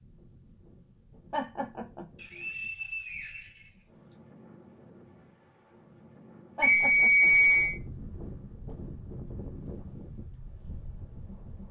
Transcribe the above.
(no speech)